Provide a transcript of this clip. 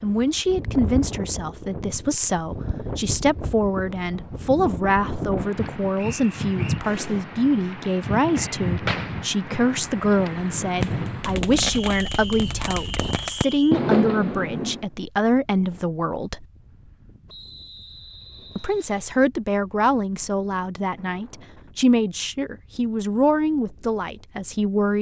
And when she had convinced herself that this was so, she stepped forward and, full of wrath over the quarrels and feuds Parsley's beauty gave rise to, she cursed the girl and said, "I wish you were an ugly toad, sitting under a bridge at the other end of the world." The Princess heard the bear growling so loud that night, she made sure he was roaring with delight as he worried